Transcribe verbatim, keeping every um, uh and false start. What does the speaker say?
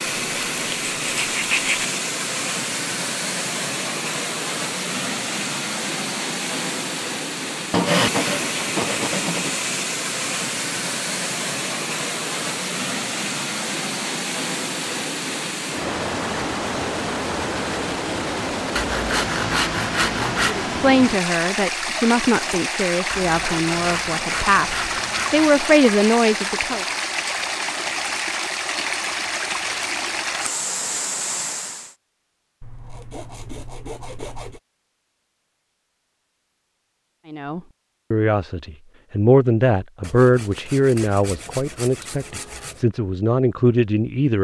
Explained to her that she must not think seriously of him or of what had passed. They were afraid of the noise of the coach. I know. Curiosity, and more than that, a bird which here and now was quite unexpected, since it was not included in either